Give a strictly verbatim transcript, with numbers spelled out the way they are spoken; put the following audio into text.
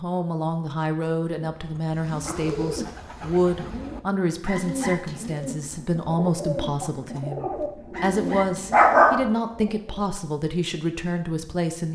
Home along the high road and up to the manor house stables would, under his present circumstances, have been almost impossible to him. As it was, he did not think it possible that he should return to his place in